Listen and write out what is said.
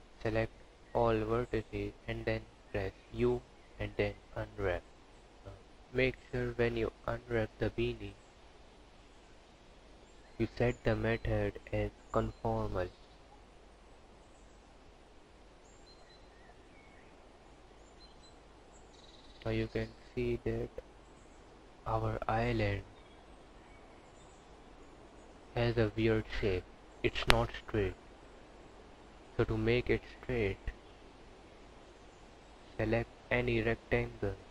Select all vertices and then press U and then unwrap. Now, make sure when you unwrap the beanie, you set the method as conformal. Now you can see that our island has a weird shape. It's not straight. So to make it straight, select any rectangle